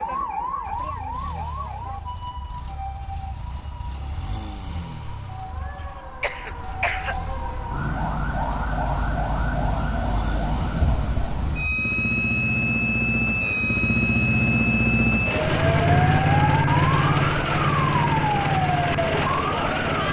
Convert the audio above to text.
(no speech)